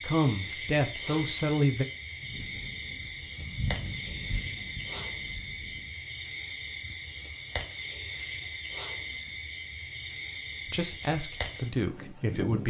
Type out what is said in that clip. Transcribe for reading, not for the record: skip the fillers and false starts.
Come, death so subtly Just ask the Duke if it would be